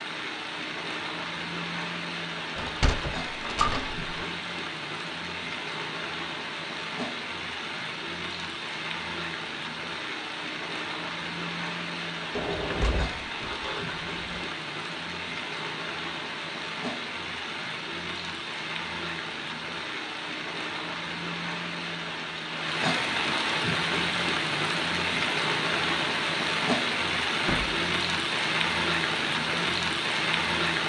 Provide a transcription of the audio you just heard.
(no speech)